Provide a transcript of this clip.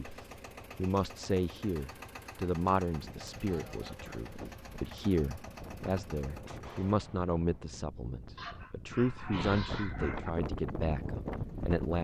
We must say here, to the moderns the spirit was a truth, but here, as there, we must not omit the supplement, a truth whose untruth they tried to get back on, and at last